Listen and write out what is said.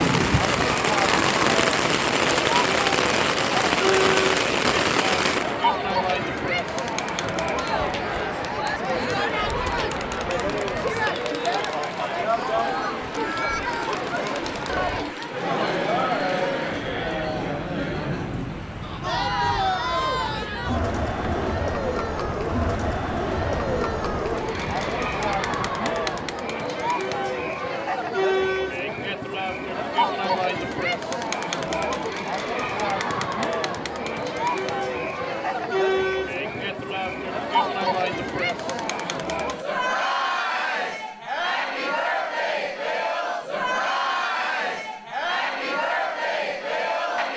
(no speech)